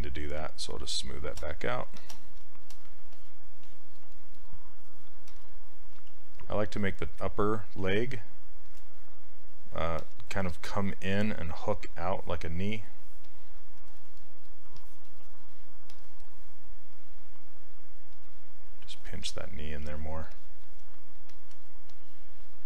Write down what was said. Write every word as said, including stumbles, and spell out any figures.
to do that, so I'll just smooth that back out. I like to make the upper leg uh, kind of come in and hook out like a knee. Just pinch that knee in there more.